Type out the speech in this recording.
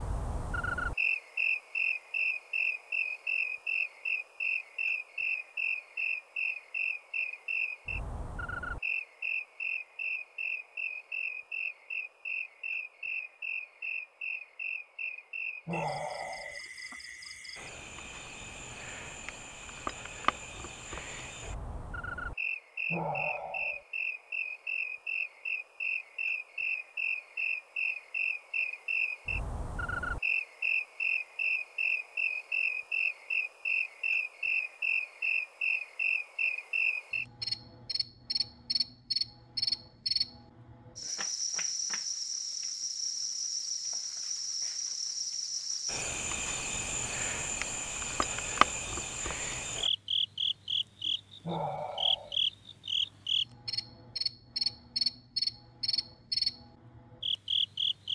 (no speech)